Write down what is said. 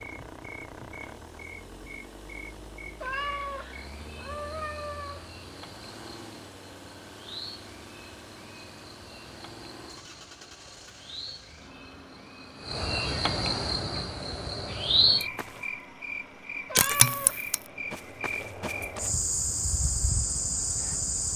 (no speech)